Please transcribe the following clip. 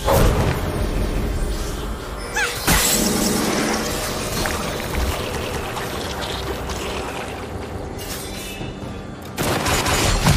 (no speech)